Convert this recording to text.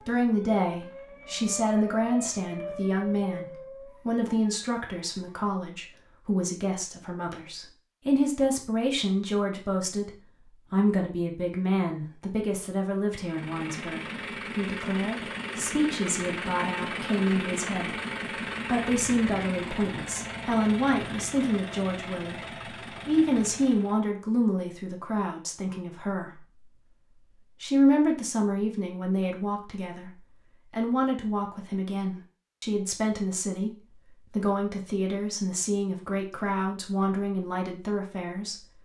During the day, she sat in the grandstand with a young man, one of the instructors from the college, who was a guest of her mother's. In his desperation, George boasted, "I'm going to be a big man, the biggest that ever lived here in Warrensburg," he declared. Speeches he had thought out came into his head, but they seemed utterly pointless. Ellen White was thinking of George Willard, even as he wandered gloomily through the crowds, thinking of her. She remembered the summer evening when they had walked together, and wanted to walk with him again. She had spent in the city, the going to theaters and the seeing of great crowds wandering in lighted thoroughfares,